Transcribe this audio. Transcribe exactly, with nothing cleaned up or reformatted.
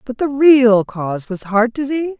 But the real cause was heart disease?